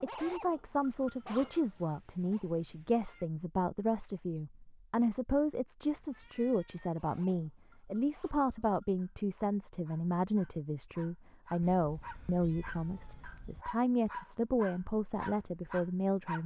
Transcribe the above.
It seems like some sort of witch's work to me, the way she guessed things about the rest of you. And I suppose it's just as true what she said about me. At least the part about being too sensitive and imaginative is true. I know you promised. There's time yet to slip away and post that letter before the mail drive